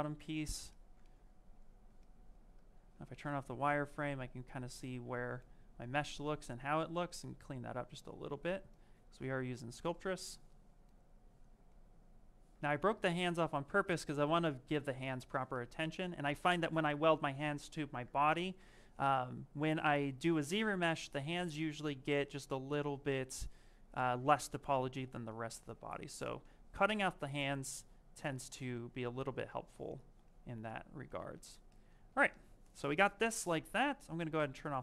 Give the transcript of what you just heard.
bottom piece. If I turn off the wireframe, I can kind of see where my mesh looks and how it looks and clean that up just a little bit. So we are using Sculptris. Now I broke the hands off on purpose because I want to give the hands proper attention, and I find that when I weld my hands to my body, when I do a ZRemesh, the hands usually get just a little bit less topology than the rest of the body. So cutting out the hands tends to be a little bit helpful in that regards. All right, so we got this like that. I'm going to go ahead and turn off